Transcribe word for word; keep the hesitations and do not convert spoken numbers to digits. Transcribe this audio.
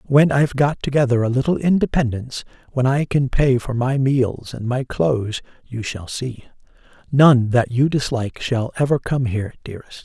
When I've got together a little independence, when I can pay for my meals and my clothes, you shall see. None that you dislike shall ever come here, dearest.